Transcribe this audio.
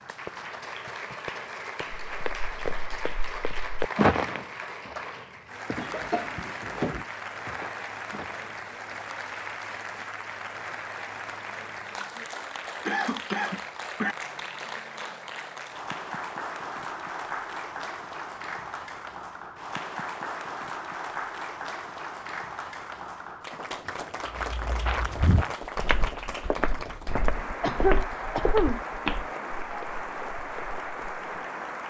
(no speech)